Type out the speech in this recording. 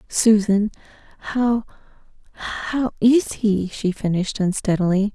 Susan, how is he? She finished unsteadily.